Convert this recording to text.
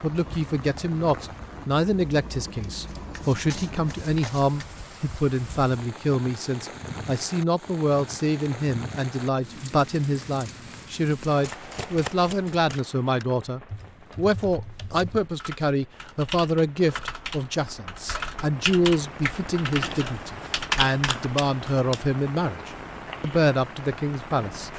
But look ye forget him not, neither neglect his case. For should he come to any harm, he would infallibly kill me, since I see not the world save in him, and delight but in his life. She replied, With love and gladness, O my daughter. Wherefore I purpose to carry her father a gift of jacinths, and jewels befitting his dignity, and demand her of him in marriage, to bear up to the king's palace.